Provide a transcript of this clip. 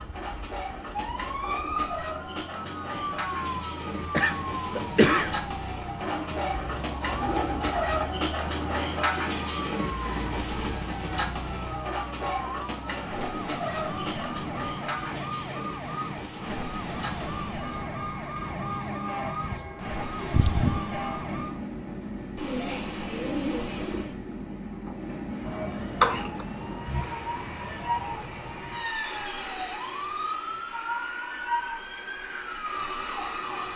(no speech)